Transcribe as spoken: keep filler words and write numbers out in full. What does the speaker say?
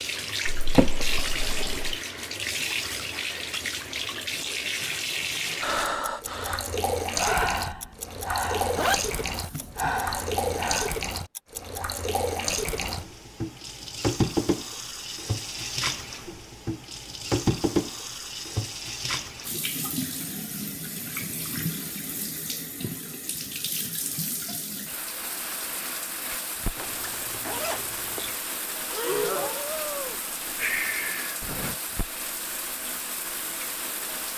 (no speech)